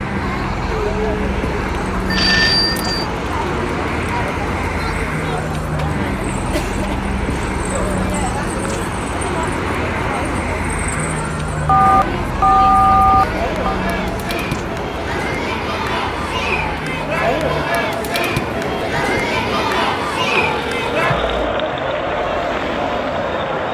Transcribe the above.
(no speech)